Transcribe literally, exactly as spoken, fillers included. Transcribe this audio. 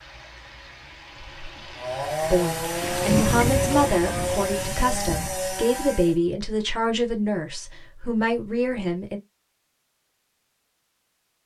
Born, and Muhammad's mother, according to custom, gave the baby into the charge of a nurse who might rear him in